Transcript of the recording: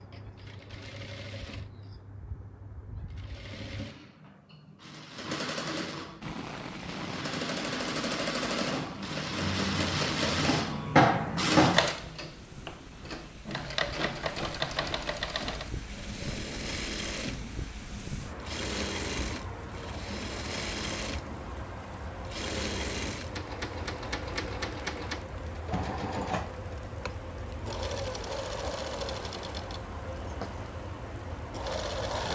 (no speech)